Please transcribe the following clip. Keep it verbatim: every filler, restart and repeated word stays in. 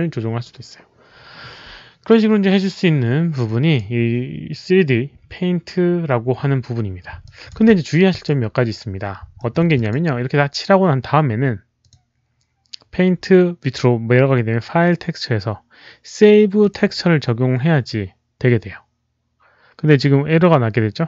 조정할 수도 있어요. 그런 식으로 이제 해줄 수 있는 부분이 이 쓰리디 페인트라고 하는 부분입니다. 근데 이제 주의하실 점이 몇 가지 있습니다. 어떤 게 있냐면요. 이렇게 다 칠하고 난 다음에는 페인트 밑으로 내려가게 되면 파일 텍스처에서 세이브 텍스처를 적용해야지 되게 돼요. 근데 지금 에러가 나게 됐죠?